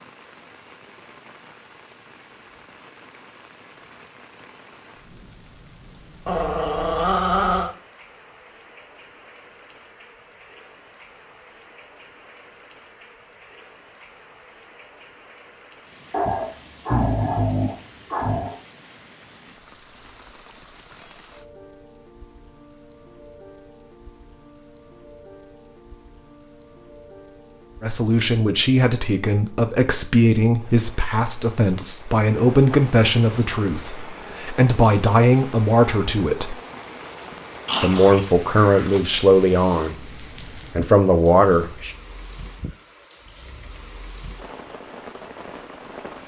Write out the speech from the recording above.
Resolution which he had taken of expiating his past offense by an open confession of the truth, and by dying a martyr to it. The mournful current moved slowly on, and from the water